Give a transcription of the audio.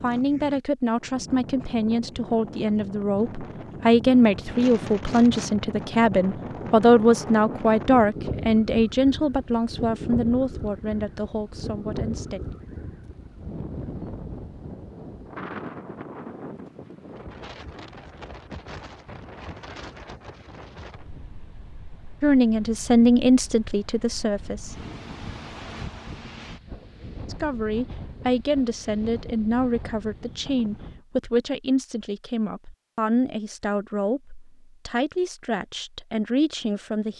Finding that I could now trust my companions to hold the end of the rope, I again made 3 or 4 plunges into the cabin, although it was now quite dark, and a gentle but long swell from the northward rendered the hulk somewhat unsteady. Turning and ascending instantly to the surface. Discovery, I again descended and now recovered the chain, with which I instantly came up, on a stout rope, tightly stretched and reaching from the